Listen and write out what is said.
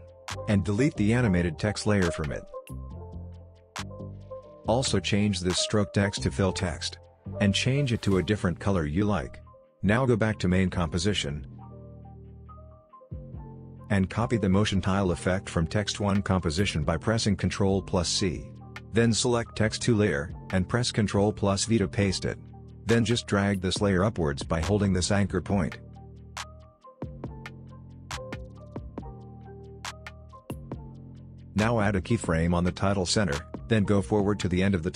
And delete the animated text layer from it. Also change this stroke text to fill text. And change it to a different color you like. Now go back to main composition. And copy the motion tile effect from text 1 composition by pressing Ctrl+C. Then select text 2 layer, and press Ctrl+V to paste it. Then just drag this layer upwards by holding this anchor point. Now add a keyframe on the title center, then go forward to the end of the